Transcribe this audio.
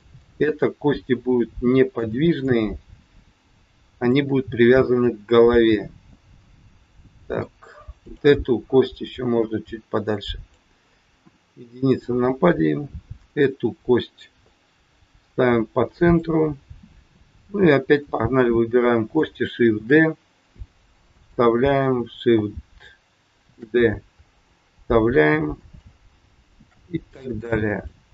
Это кости будут неподвижные, они будут привязаны к голове. Так, вот эту кость еще можно чуть подальше. Единицы нападем. Эту кость ставим по центру. Ну и опять погнали, выбираем кости, Shift-D. Вставляем, Shift-D. Вставляем и так далее.